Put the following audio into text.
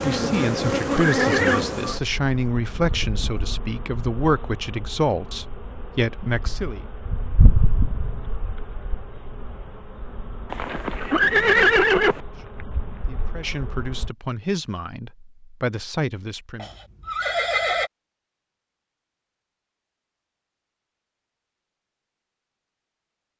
We see in such a criticism as this a shining reflection, so to speak, of the work which it exalts. Yet Maxilli the impression produced upon his mind by the sight of this primitive.